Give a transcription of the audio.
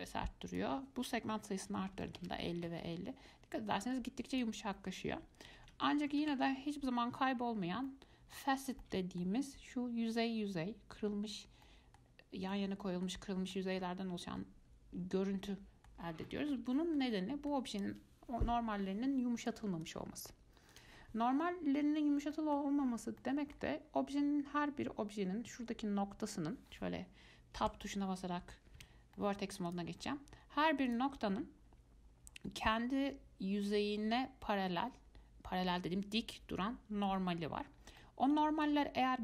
sert duruyor. Bu segment sayısını arttırdığımda 50 ve 50. Dikkat ederseniz gittikçe yumuşaklaşıyor. Ancak yine de hiçbir zaman kaybolmayan facet dediğimiz şu yüzey kırılmış, yan yana koyulmuş kırılmış yüzeylerden oluşan görüntü elde ediyoruz. Bunun nedeni bu objenin normallerinin yumuşatılmamış olması. Normallerinin yumuşatılı olmaması demek de her bir objenin şuradaki noktasının, şöyle tab tuşuna basarak vertex moduna geçeceğim. Her bir noktanın kendi yüzeyine paralel dediğim dik duran normali var. O normaller eğer